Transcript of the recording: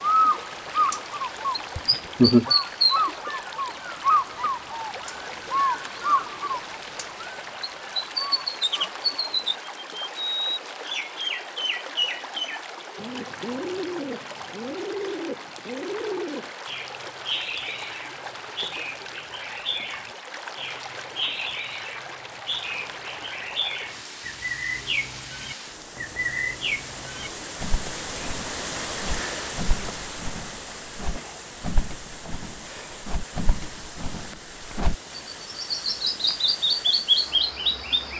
(no speech)